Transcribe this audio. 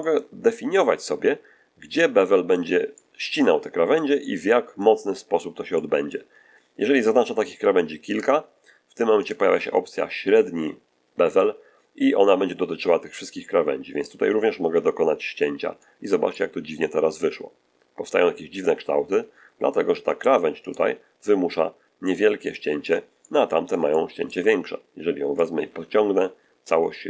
mogę definiować sobie, gdzie bevel będzie ścinał te krawędzie i w jak mocny sposób to się odbędzie. Jeżeli zaznaczę takich krawędzi kilka, w tym momencie pojawia się opcja średni bevel i ona będzie dotyczyła tych wszystkich krawędzi, więc tutaj również mogę dokonać ścięcia. I zobaczcie, jak to dziwnie teraz wyszło. Powstają jakieś dziwne kształty, dlatego że ta krawędź tutaj wymusza niewielkie ścięcie, no a tamte mają ścięcie większe. Jeżeli ją wezmę i podciągnę, całość się